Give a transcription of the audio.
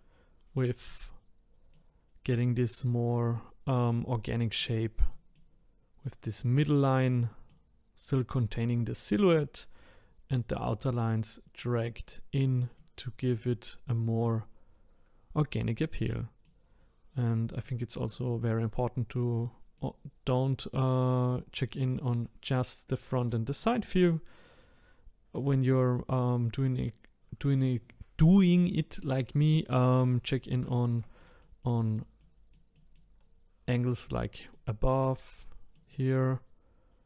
with getting this more organic shape with this middle line still containing the silhouette and the outer lines dragged in to give it a more organic appeal. And I think it's also very important to don't check in on just the front and the side view when you're doing it like me. Check in on angles like above here